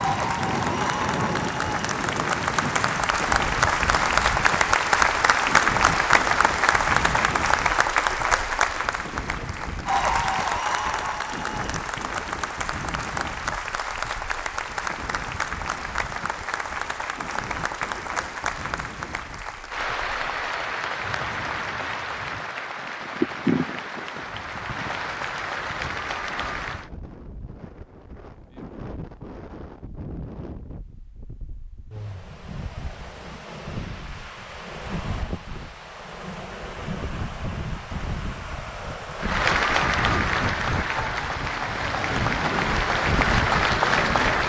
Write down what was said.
(no speech)